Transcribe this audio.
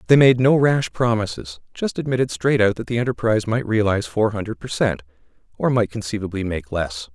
They made no rash promises, just admitted straight out that the enterprise might realize 400%, or might conceivably make less.